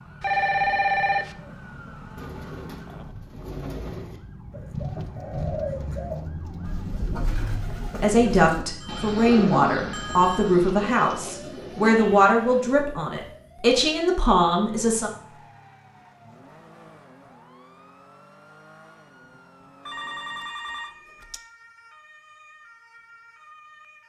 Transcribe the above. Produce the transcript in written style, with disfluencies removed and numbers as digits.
As a duct for rainwater off the roof of a house, where the water will drip on it. Itching in the palm is a sign.